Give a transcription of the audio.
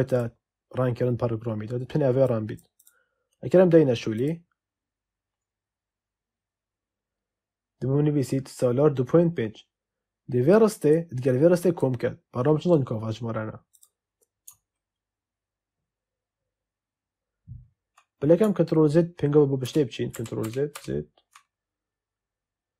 تا ڕانکردن پەرۆگرامی دەبێت پێناوێ ڕان بیت ئەگەرم دەینە شوولی دەبێت نویسیت سالار 2.5 دەوێ ڕستێ دگەر ڕستێ کۆم کرد بەڕام چڵن کۆڤا ژمارانە بەلەکەم کنترۆل زد پێنگەوە بۆ بشتێ بچین کنترۆل زد